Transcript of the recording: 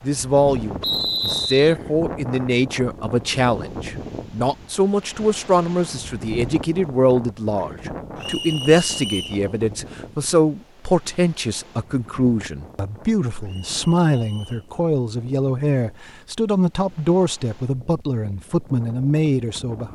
This volume is therefore in the nature of a challenge, not so much to astronomers as to the educated world at large, to investigate the evidence for so portentous a conclusion. Beautiful and smiling, with her coils of yellow hair, stood on the top doorstep with a butler and footman and a maid or so behind.